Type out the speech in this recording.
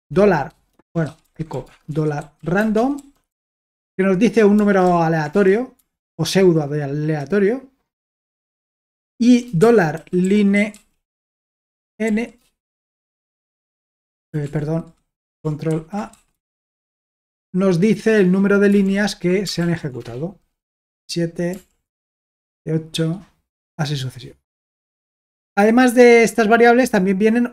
dólar, bueno, eco dólar random, que nos dice un número aleatorio o pseudo aleatorio, y dólar line n, perdón, control A, nos dice el número de líneas que se han ejecutado. 7, 8, así sucesivo. Además de estas variables también vienen